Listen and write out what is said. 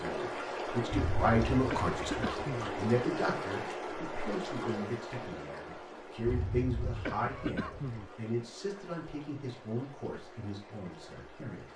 which deprived him of consciousness, and that the doctor, who patiently and detectively carried things with a high hand, and insisted on taking his own course in his own sanitarium.